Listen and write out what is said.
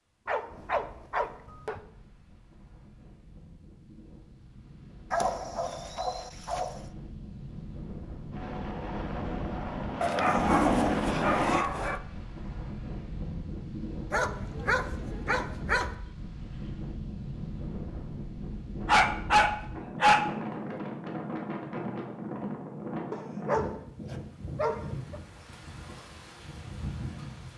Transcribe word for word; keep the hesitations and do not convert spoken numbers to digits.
(no speech)